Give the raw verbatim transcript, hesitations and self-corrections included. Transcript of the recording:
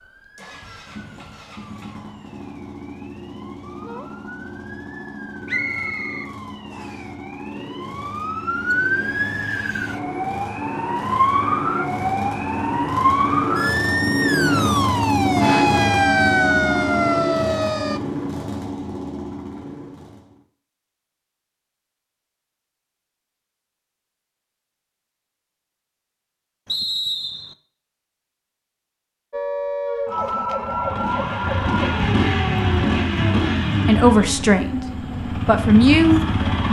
And overstrained. But from you,